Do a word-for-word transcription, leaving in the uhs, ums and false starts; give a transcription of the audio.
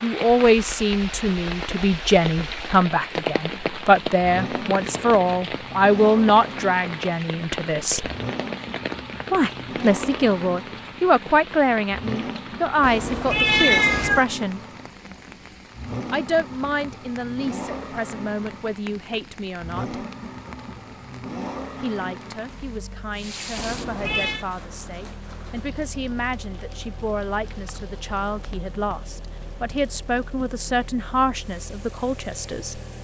You always seem to me to be Jenny come back again. But there, once for all, I will not drag Jenny into this." "Why, Leslie Gilroy, you are quite glaring at me. Your eyes have got the queerest expression." "I don't mind in the least at the present moment whether you hate me or not." He liked her, he was kind to her for her dead father's sake, and because he imagined that she bore a likeness to the child he had lost, but he had spoken with a certain harshness of the Colchesters.